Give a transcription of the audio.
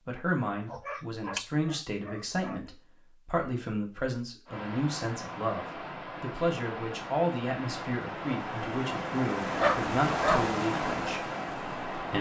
but her mind was in a strange state of excitement, partly from the presence of a new sense of love, the pleasure of which all the atmosphere of grief into which it grew could not totally quench.